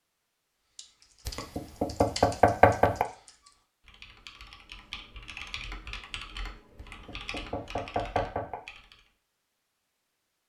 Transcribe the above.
(no speech)